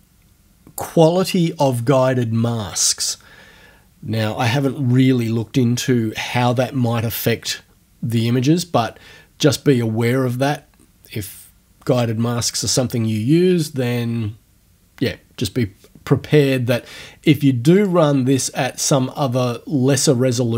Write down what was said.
quality of guided masks. Now, I haven't really looked into how that might affect the images, but just be aware of that. If guided masks are something you use, then yeah, just be prepared that if you do run this at some other lesser resolution,